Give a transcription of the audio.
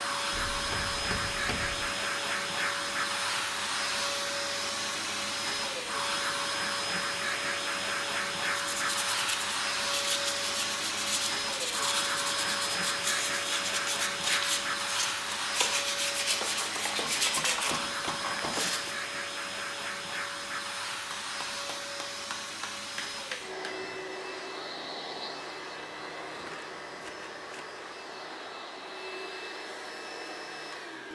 (no speech)